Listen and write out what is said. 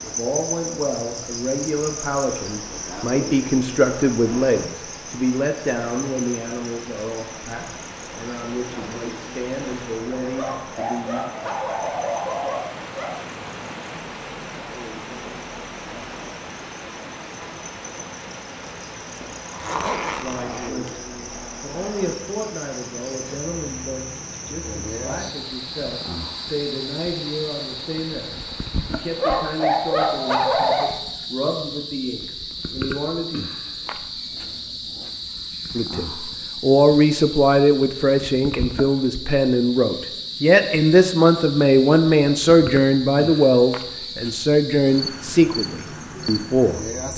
If all went well, a regular pelican might be constructed with legs to be let down when the animals are all packed, and on which it might stand until ready to be fly free. But only a fortnight ago, a gentleman built just as black as yourself stayed the night here on the same errand. He kept a tiny saucer in his pocket, rubbed with the ink. When he wanted to or resupplied it with fresh ink and filled his pen and wrote. Yet in this month of May, one man sojourned by the wells and sojourned secretly before.